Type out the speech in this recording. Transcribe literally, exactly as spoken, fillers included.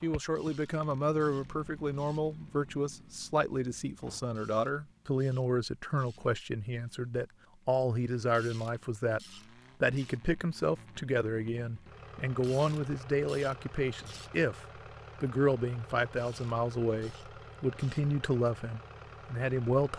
She will shortly become a mother of a perfectly normal, virtuous, slightly deceitful son or daughter. To Leonora's eternal question, he answered that all he desired in life was that, that he could pick himself together again and go on with his daily occupations if the girl, being five thousand miles away, would continue to love him and had him well